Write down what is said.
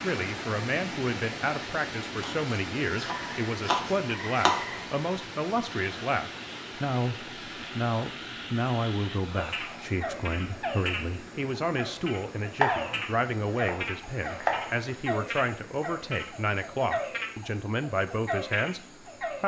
Really, for a man who had been out of practice for so many years, it was a splendid laugh, a most illustrious laugh. Now I will go back," she exclaimed, hurriedly. He was on his stool in a jiffy, driving away with his pen, as if he were trying to overtake 9 o'clock. "Gentlemen, by both his hands.